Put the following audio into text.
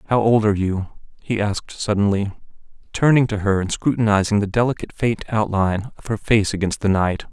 "How old are you?" he asked suddenly, turning to her and scrutinizing the delicate faint outline of her face against the night.